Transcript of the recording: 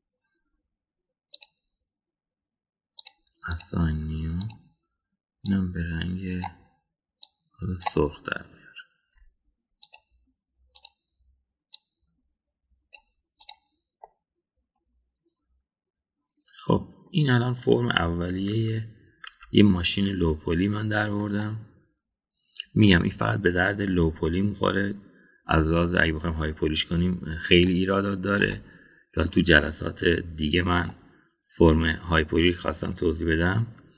اساینیو اینم به رنگ سرخ در میاره. خب این الان فرم اولیه یه ماشین لوپولی من در آوردم. میگم این فقط به درد لوپولی میخوره، از لحاظ اگه بخوایم های پولیش کنیم خیلی ایرادات داره که تو جلسات دیگه من فرم های پولی خواستم توضیح بدم.